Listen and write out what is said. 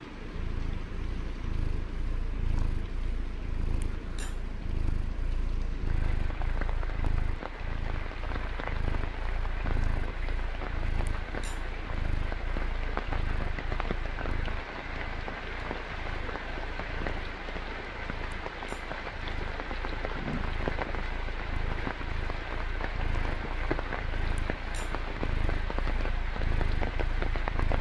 (no speech)